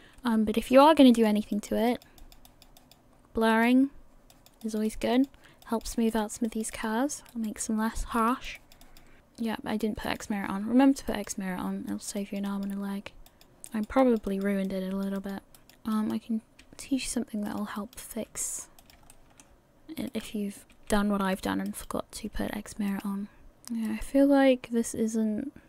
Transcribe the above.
But if you are going to do anything to it, blurring is always good. Helps smooth out some of these curves, makes them less harsh. Yeah, I didn't put X-Merit on. Remember to put X-Merit on, it'll save you an arm and a leg. I probably ruined it a little bit. I can teach you something that will help fix it if you've done what I've done and forgot to put X-Merit on. Yeah, I feel like this isn't